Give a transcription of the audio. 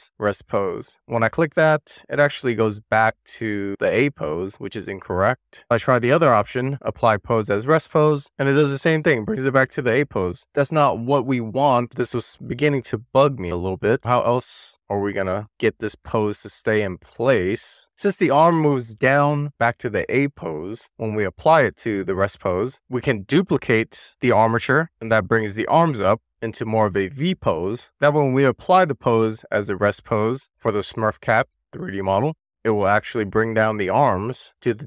that rest pose. When I click that, it actually goes back to the A pose, which is incorrect. I try the other option, apply pose as rest pose, and it does the same thing, brings it back to the A pose. That's not what we want. This was beginning to bug me a little bit. How else are we gonna get this pose to stay in place? Since the arm moves down back to the A pose, when we apply it to the rest pose, we can duplicate the armature, and that brings the arms up into more of a V pose. That when we apply the pose as a rest pose for the Smurf Cap 3D model, it will actually bring down the arms to the